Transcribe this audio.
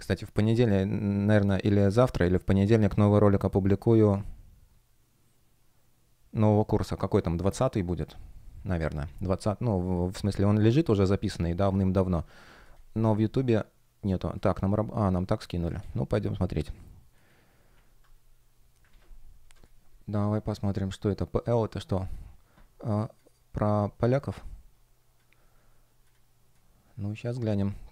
Кстати, в понедельник, наверное, или завтра, или в понедельник новый ролик опубликую нового курса. Какой там, 20-й будет, наверное. 20, ну, в смысле, он лежит уже записанный давным-давно, но в Ютубе нету. Так, нам так скинули. Ну, пойдем смотреть. Давай посмотрим, что это. ПЛ это что? Про поляков? Ну, сейчас глянем.